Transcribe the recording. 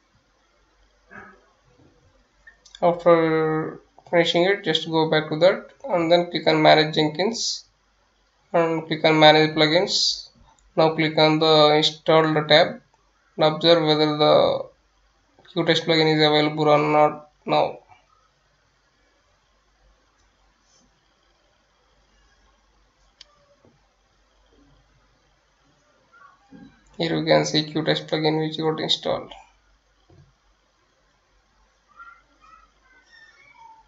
After finishing it, just go back to that and then click on manage Jenkins and click on manage plugins. Now click on the installed tab and observe whether the Qtest plugin is available or not now. Here you can see Qtest plugin which got installed.